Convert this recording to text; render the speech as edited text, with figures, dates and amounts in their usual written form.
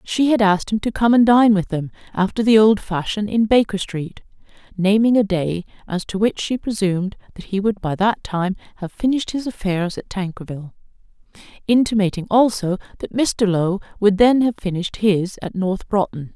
She had asked him to come and dine with them after the old fashion in Baker Street, naming a day as to which she presumed that he would by that time have finished his affairs at Tankerville, intimating also that Mr. Lowe would then have finished his at North Broughton.